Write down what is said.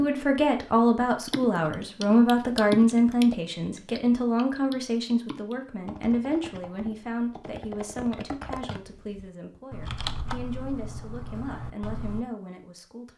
He would forget all about school hours, roam about the gardens and plantations, get into long conversations with the workmen, and eventually, when he found that he was somewhat too casual to please his employer, he enjoined us to look him up and let him know when it was school time.